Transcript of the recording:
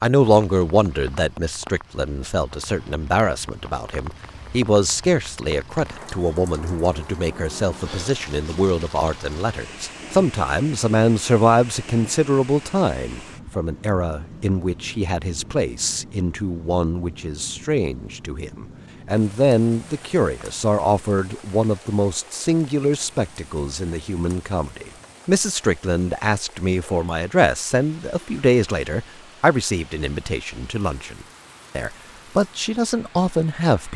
I no longer wondered that Miss Strickland felt a certain embarrassment about him. He was scarcely a credit to a woman who wanted to make herself a position in the world of art and letters. Sometimes a man survives a considerable time from an era in which he had his place into one which is strange to him, and then the curious are offered one of the most singular spectacles in the human comedy. Mrs. Strickland asked me for my address, and a few days later I received an invitation to luncheon there. But she doesn't often have